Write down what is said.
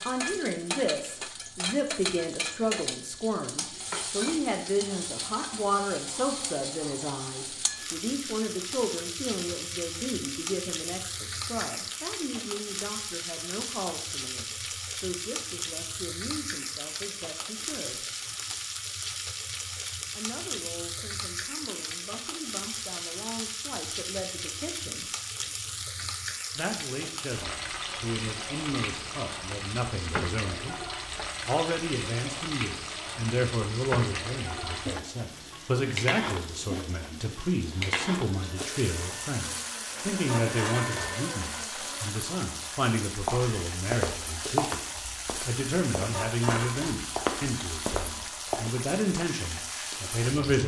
On hearing this, Zip began to struggle and squirm, for he had visions of hot water and soap suds in his eyes, with each one of the children feeling it was their duty to give him an extra scrub. That evening, the doctor had no calls to make, so Zip was left to amuse himself as best he could. Another roll sent him tumbling bumpity-bump down the long flight that led to the kitchen. That late peasant, who in his inmost heart loved nothing but his own people, already advanced in years, and therefore no longer belonging to the fair sex, was exactly the sort of man to please my simple-minded trio of friends, thinking that they wanted to beat me, and besides, finding the proposal of marriage stupid, I determined on having my revenge into his family, and with that intention, I paid him a visit